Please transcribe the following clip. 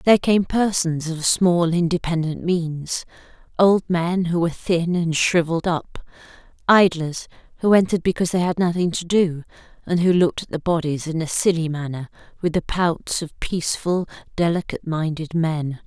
There came persons of small independent means, old men who were thin and shriveled up, idlers who entered because they had nothing to do, and who looked at the bodies in a silly manner with the pouts of peaceful, delicate-minded men.